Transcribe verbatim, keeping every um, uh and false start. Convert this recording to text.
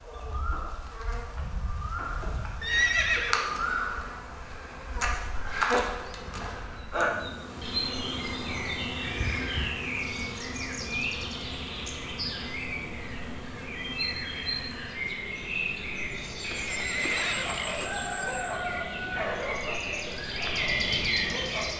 (no speech)